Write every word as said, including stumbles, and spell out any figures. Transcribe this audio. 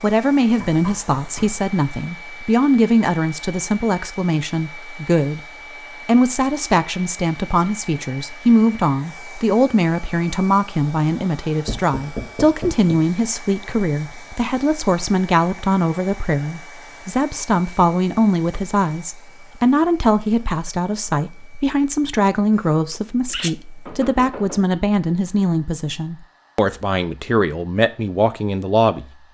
Whatever may have been in his thoughts, he said nothing, beyond giving utterance to the simple exclamation, "Good." And with satisfaction stamped upon his features, he moved on, the old mare appearing to mock him by an imitative stride. Still continuing his fleet career, the headless horseman galloped on over the prairie, Zeb Stump following only with his eyes, and not until he had passed out of sight behind some straggling groves of mesquite did the backwoodsman abandon his kneeling position. North buying material met me walking in the lobby.